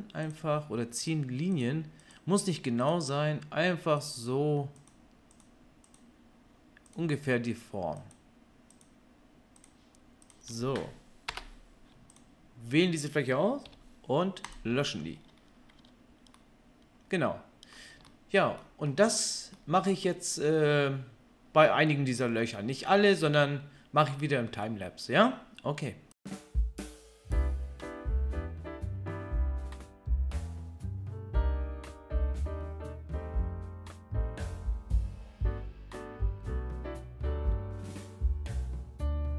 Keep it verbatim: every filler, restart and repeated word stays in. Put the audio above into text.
einfach oder ziehen Linien. Muss nicht genau sein, einfach so ungefähr die Form. So. Wählen diese Fläche aus und löschen die. Genau. Ja, und das mache ich jetzt äh, bei einigen dieser Löcher. Nicht alle, sondern mache ich wieder im Timelapse, ja? Okay.